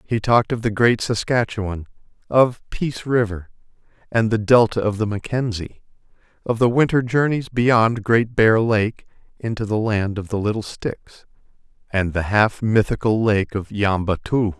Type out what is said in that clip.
He talked of the Great Saskatchewan, of Peace River, and the delta of the Mackenzie, of the winter journeys beyond Great Bear Lake into the land of the Little Sticks, and the half-mythical lake of Yambatoo.